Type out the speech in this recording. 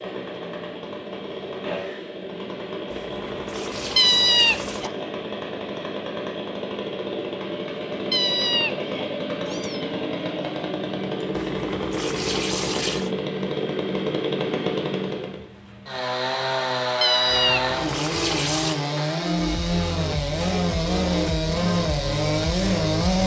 (no speech)